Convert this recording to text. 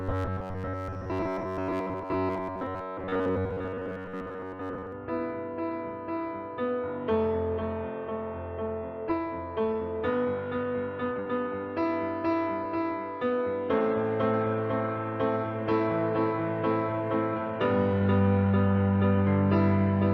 (no speech)